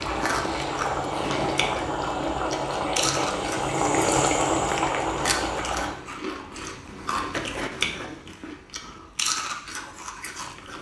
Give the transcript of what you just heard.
(no speech)